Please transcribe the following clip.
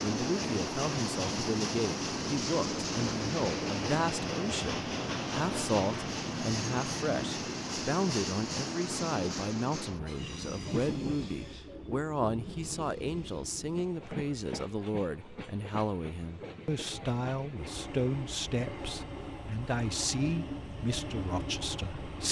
When Belluccio found himself within the gate, he looked and beheld a vast ocean, half salt and half fresh, bounded on every side by mountain ranges of red ruby, whereon he saw angels singing the praises of the Lord and hallowing him. A stile with stone steps, and I see Mr. Rochester